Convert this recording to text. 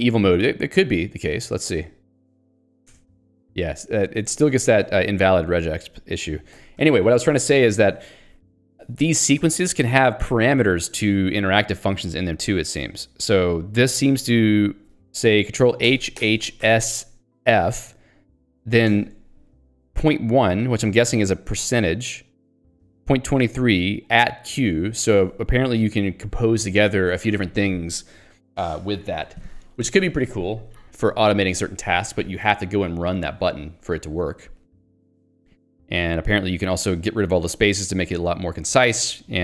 evil mode. It could be the case. Let's see. Yes, it still gets that invalid regex issue. Anyway, what I was trying to say is that these sequences can have parameters to interactive functions in them too, it seems. So this seems to say control HHSF, then 0.1, which I'm guessing is a percentage, 0.23 at Q. So apparently you can compose together a few different things with that, which could be pretty cool for automating certain tasks, but you have to go and run that button for it to work. And apparently you can also get rid of all the spaces to make it a lot more concise.